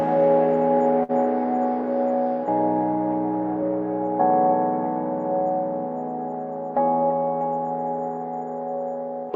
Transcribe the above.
(no speech)